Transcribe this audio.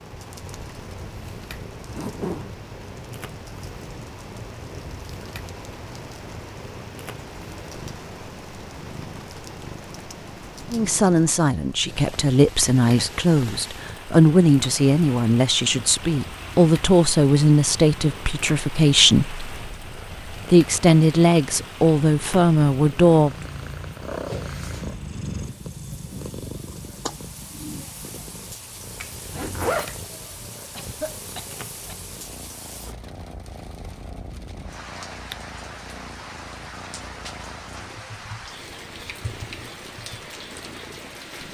Being sullen silent, she kept her lips and eyes closed, unwilling to see anyone lest she should speak. All the torso was in a state of putrefaction. The extended legs, although firmer, were daubed.